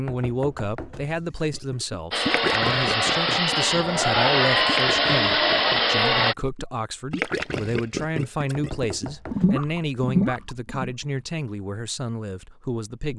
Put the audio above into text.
When he woke up, they had the place to themselves. Following his instructions, the servants had all left first thing. Janet and the cook to Oxford, where they would try and find new places, and Nanny going back to the cottage near Tangley where her son lived, who was the pig